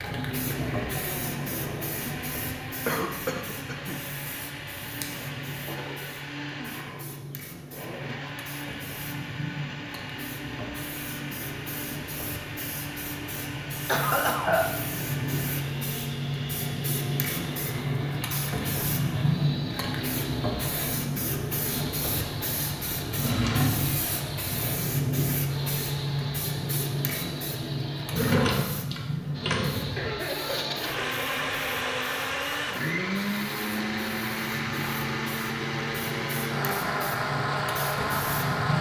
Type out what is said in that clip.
(no speech)